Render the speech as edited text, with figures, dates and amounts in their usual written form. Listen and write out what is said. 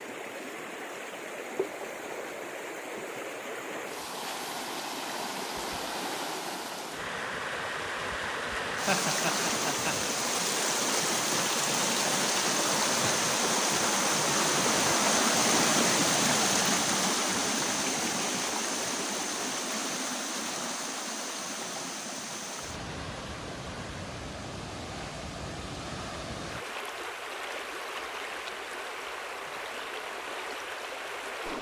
(no speech)